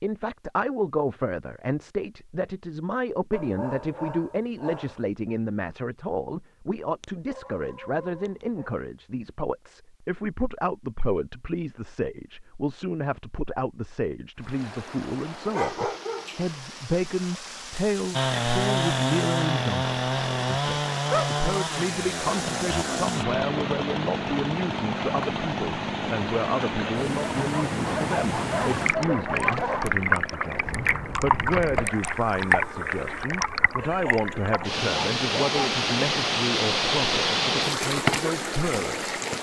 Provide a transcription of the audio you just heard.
In fact, I will go further and state that it is my opinion that if we do any legislating in the matter at all, we ought to discourage rather than encourage these poets. If we put out the poet to please the sage, we'll soon have to put out the sage to please the fool, and so on. Heads, bacon, tails, forward, near and on. The poets need to be concentrated somewhere where they will not be a nuisance to other people, and where other people will not be a nuisance to them. Excuse me, put in Dr. Johnson, but where did you find that suggestion? What I want to have determined is whether it is necessary or proper for the complaint of those birds.